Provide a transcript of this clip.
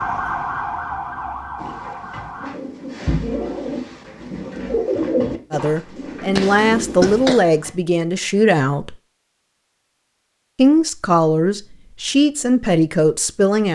And last, the little legs began to shoot out. King's collars, sheets, and petticoats spilling out.